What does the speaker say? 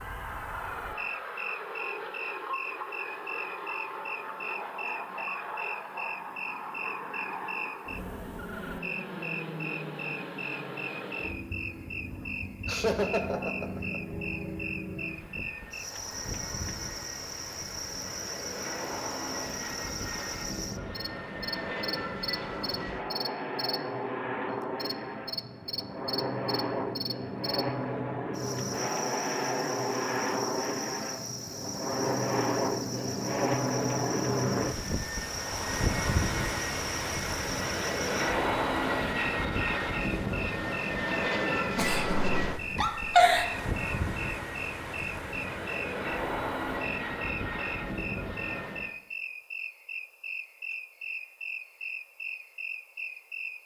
(no speech)